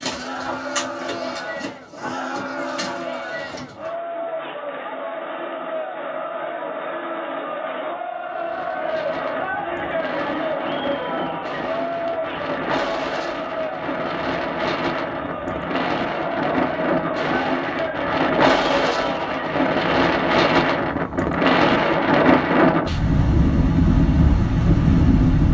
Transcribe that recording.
(no speech)